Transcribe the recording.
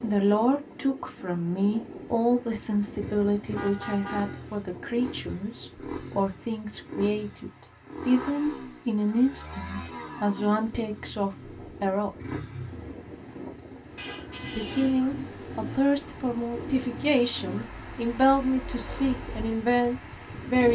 The Lord took from me all the sensibility which I had for the creatures or things created, even in an instant, as one takes off a robe. Beginning, a thirst for mortification impelled me to seek and invent various